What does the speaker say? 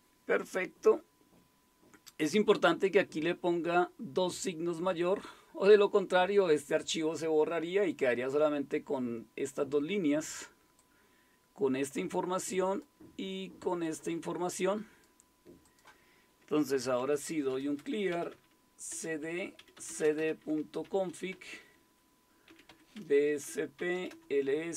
Perfecto. Es importante que aquí le ponga 2 signos mayor, o de lo contrario este archivo se borraría y quedaría solamente con estas 2 líneas, con esta información y con esta información. Entonces ahora sí doy un clear cd.config bsp ls